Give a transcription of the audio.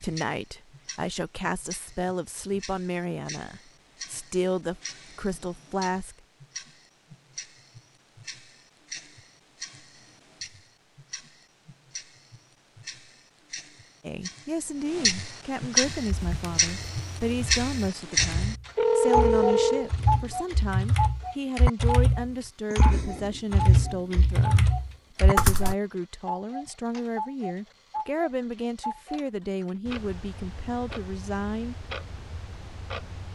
Tonight, I shall cast a spell of sleep on Mariana, steal the crystal flask, Yes, indeed. Captain Griffin is my father, but he's gone most of the time, sailing on his ship. For some time, he had enjoyed undisturbed the possession of his stolen throne. But as desire grew taller and stronger every year, Garabin began to fear the day when he would be compelled to resign